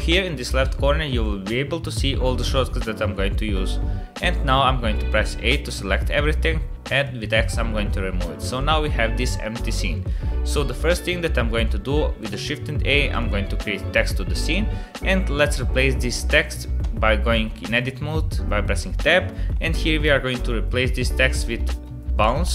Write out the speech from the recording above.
Here in this left corner you will be able to see all the shortcuts that I'm going to use. And now I'm going to press A to select everything, and with X I'm going to remove it. So now we have this empty scene. So the first thing that I'm going to do with the Shift and A, I'm going to create text to the scene, and let's replace this text by going in edit mode by pressing tab, and here we are going to replace this text with bounce.